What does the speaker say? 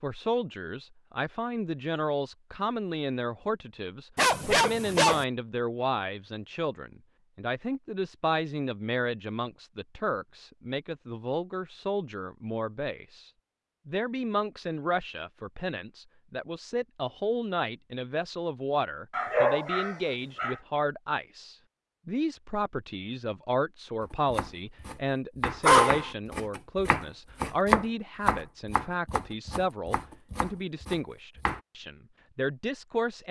For soldiers, I find the generals, commonly in their hortatives, put men in mind of their wives and children, and I think the despising of marriage amongst the Turks maketh the vulgar soldier more base. There be monks in Russia, for penance, that will sit a whole night in a vessel of water, till they be engaged with hard ice. These properties of arts or policy, and dissimulation or closeness, are indeed habits and faculties several, and to be distinguished. Their discourse